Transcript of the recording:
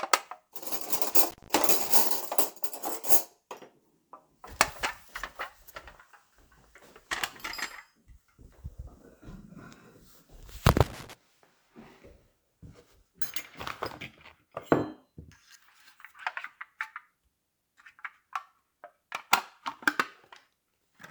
(no speech)